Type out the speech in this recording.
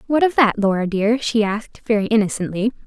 "What of that, Laura dear?" she asked very innocently.